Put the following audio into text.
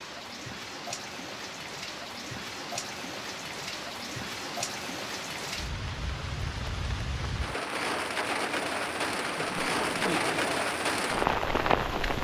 (no speech)